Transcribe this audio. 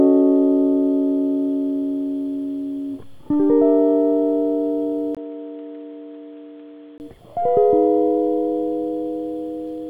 (no speech)